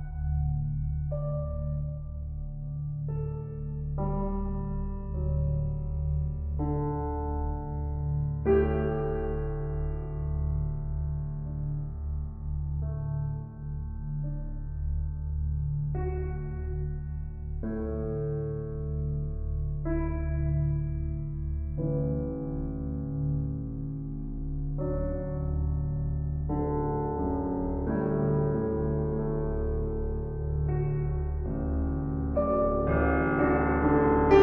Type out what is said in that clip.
(no speech)